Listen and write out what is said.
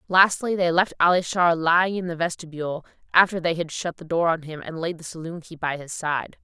Lastly, they left Alishar lying in the vestibule after they had shut the door on him and laid the saloon key by his side.